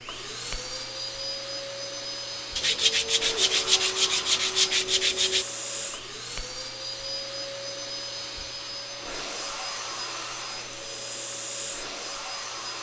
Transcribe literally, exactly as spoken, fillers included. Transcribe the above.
(no speech)